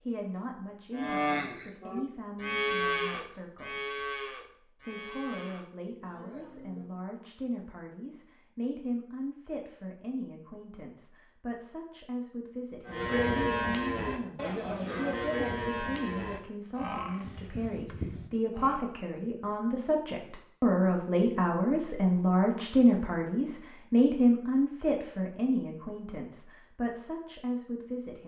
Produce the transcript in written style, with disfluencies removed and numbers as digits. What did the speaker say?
He had not much intercourse with any family in that circle. His horror of late hours and large dinner parties made him unfit for any acquaintance, but such as would visit him. He had the means of consulting Mr. Perry, the apothecary, on the subject. Horror of late hours and large dinner parties made him unfit for any acquaintance, but such as would visit him.